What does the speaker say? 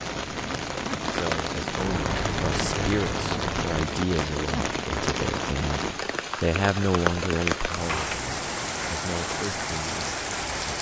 So as owners, as our spirits, our ideas are into there. They have no longer any power over us. There's no earthly need.